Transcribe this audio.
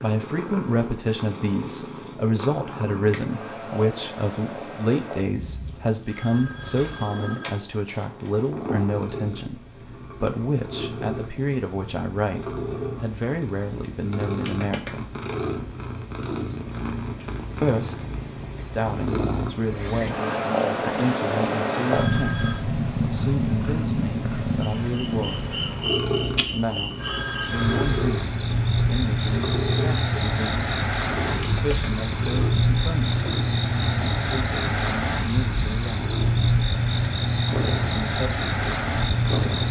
By a frequent repetition of these, a result had arisen, which, of late days, has become so common as to attract little or no attention, but which, at the period of which I write, had very rarely been known in America. First, doubting that I was really awake, I entered into serious attempts to soon convince me that I really was. Now, in my dreams, in the dreams discussed in dreams, the suspicion that fails to confirm itself, and sleepers almost immediately aroused. Impetuously,